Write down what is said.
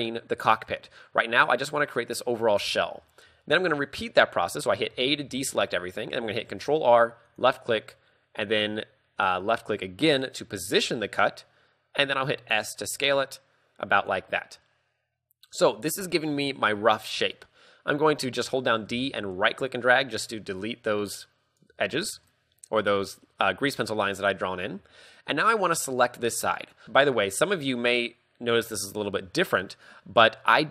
the cockpit. Right now, I just want to create this overall shell. Then I'm going to repeat that process. So I hit A to deselect everything, and I'm going to hit Control-R, left-click, and then left-click again to position the cut, and then I'll hit S to scale it about like that. So this is giving me my rough shape. I'm going to just hold down D and right-click and drag just to delete those edges, or those grease pencil lines that I'd drawn in. And now I want to select this side. By the way, some of you may notice this is a little bit different, but I